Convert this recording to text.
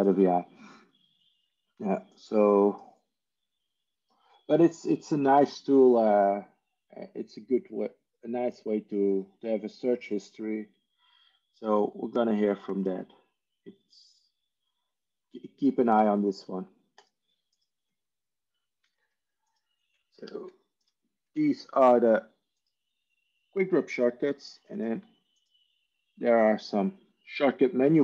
BI. Yeah, so, but it's a nice tool. It's a good way, a nice way to have a search history. So we're gonna hear from that. Keep an eye on this one. So these are the quick drop shortcuts, and then there are some shortcut menu